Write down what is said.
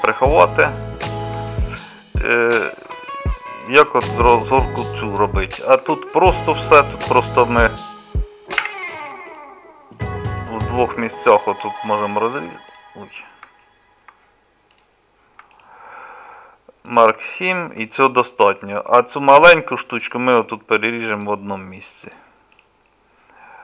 приховати. Як от розгорку цю робити. А тут просто все, тут просто ми в двох місцях отут можемо розрізати. Марк 7 і цього достатньо. А цю маленьку штучку ми отут переріжемо в одному місці.